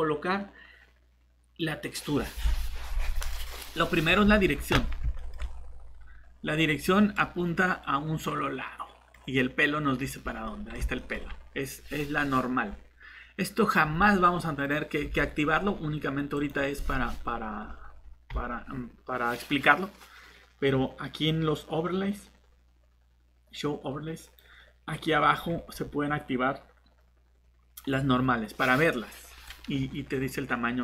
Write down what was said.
colocar la textura. Lo primero es la dirección. La dirección apunta a un solo lado y el pelo nos dice para dónde. Ahí está el pelo. Es la normal. Esto jamás vamos a tener que activarlo. Únicamente ahorita es para explicarlo. Pero aquí en los overlays, show overlays, aquí abajo se pueden activar las normales para verlas. Y te dice el tamaño